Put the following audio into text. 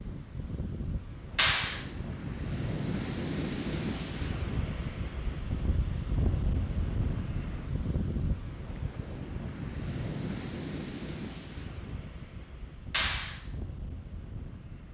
(no speech)